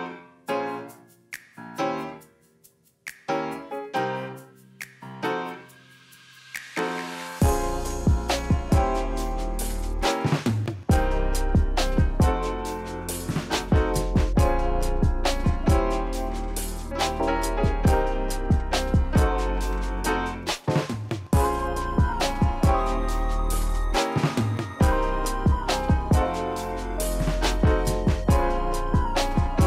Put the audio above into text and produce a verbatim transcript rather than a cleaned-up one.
(no speech)